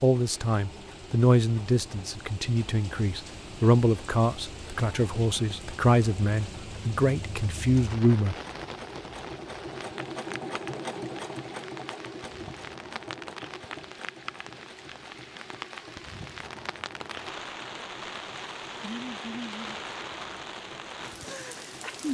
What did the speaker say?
All this time, the noise in the distance had continued to increase. The rumble of carts, the clatter of horses, the cries of men, a great confused rumour.